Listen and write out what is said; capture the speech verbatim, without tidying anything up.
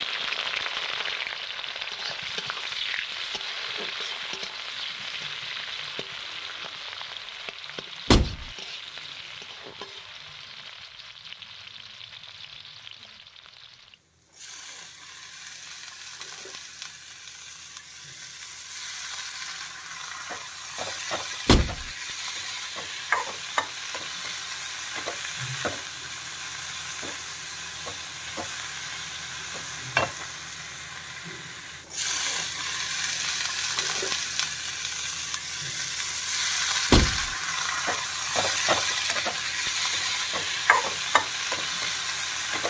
(no speech)